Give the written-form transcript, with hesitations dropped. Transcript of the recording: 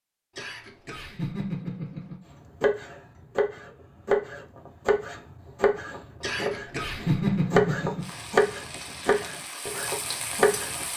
(no speech)